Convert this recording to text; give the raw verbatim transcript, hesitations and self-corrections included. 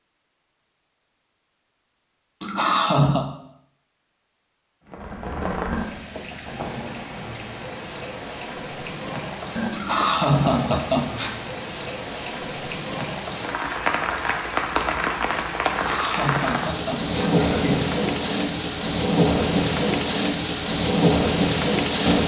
(no speech)